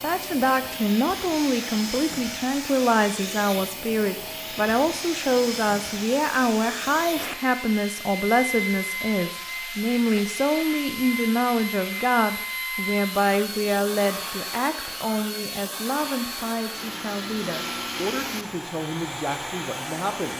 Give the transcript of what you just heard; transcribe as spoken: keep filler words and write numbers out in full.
Such a doctrine not only completely tranquilizes our spirit, but also shows us where our highest happiness or blessedness is, namely solely in the knowledge of God, whereby we are led to act only as love and piety shall lead us. Ordered you to tell him exactly what will happen.